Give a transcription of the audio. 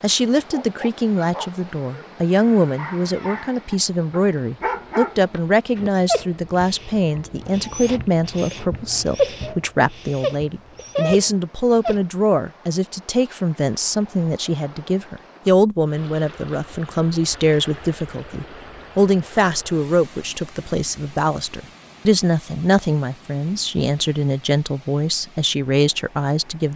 As she lifted the creaking latch of the door, a young woman who was at work on a piece of embroidery looked up and recognized through the glass panes the antiquated mantle of purple silk which wrapped the old lady, and hastened to pull open a drawer as if to take from thence something that she had to give her. The old woman went up the rough and clumsy stairs with difficulty, holding fast to a rope which took the place of a baluster. "It is nothing, nothing, my friends," she answered in a gentle voice, as she raised her eyes to give